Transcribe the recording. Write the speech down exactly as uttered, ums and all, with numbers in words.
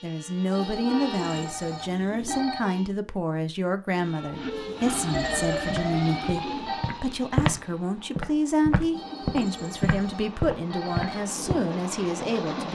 There is nobody in the valley so generous and kind to the poor as your grandmother. Listen, said Virginia meekly. But you'll ask her, won't you please, Auntie? Arrangements for him to be put into one as soon as he is able to